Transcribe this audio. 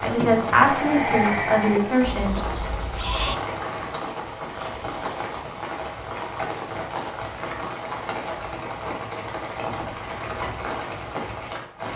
and he has absolute proof of the assertion.